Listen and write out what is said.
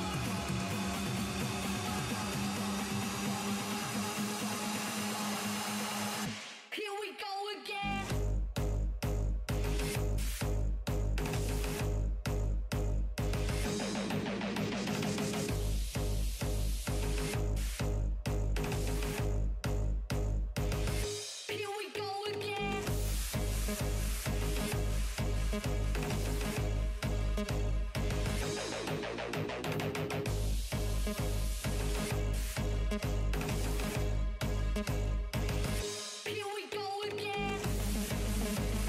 (no speech)